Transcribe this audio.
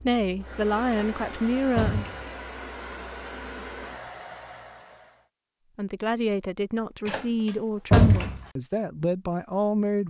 Nay, the lion crept nearer, and the gladiator did not recede or tremble. Is that led by all married